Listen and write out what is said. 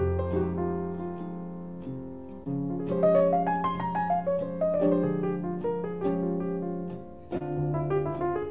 (no speech)